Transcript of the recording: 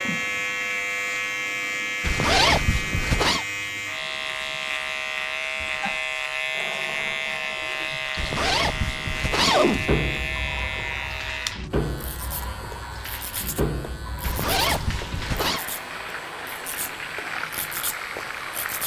(no speech)